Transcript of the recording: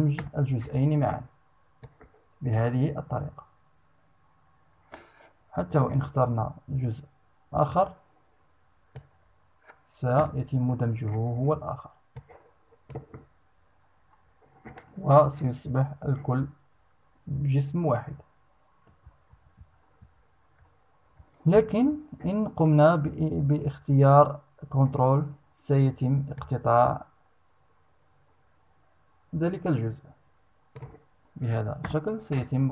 الجزئين معا بهذه الطريقة. حتى وإن اخترنا جزء آخر سيتم دمجه هو الآخر، وسيصبح الكل جسم واحد. لكن إن قمنا باختيار كنترول سيتم اقتطاع ذلك الجزء بهذا الشكل. سيتم